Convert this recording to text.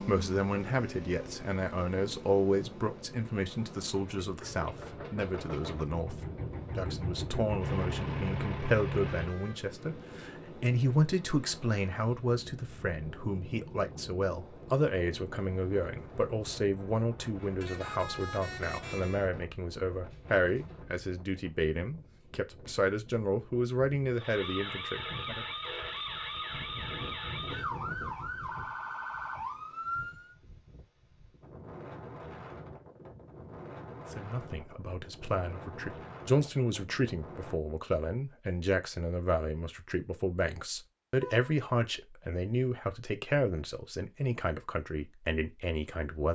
Most of them were inhabited yet, and their owners always brought information to the soldiers of the south, never to those of the north. Jackson was torn with emotion, being compelled to abandon Winchester, and he wanted to explain how it was to the friend whom he liked so well. Other aides were coming or going, but all save 1 or 2 windows of the house were dark now, and the merrymaking was over. Harry, as his duty bade him, kept beside his general, who was riding near the head of the infantry. Said nothing about his plan of retreat. Johnston was retreating before McClellan, and Jackson and the Valley must retreat before Banks. They had every hardship, and they knew how to take care of themselves in any kind of country and in any kind of weather.